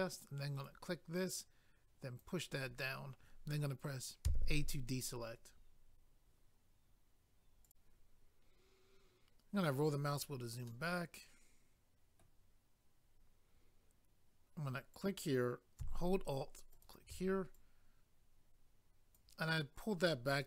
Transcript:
and then I'm going to click this, then push that down, and then I'm going to press A to deselect. I'm going to roll the mouse wheel to zoom back. I'm going to click here, hold Alt, click here, and I pulled that back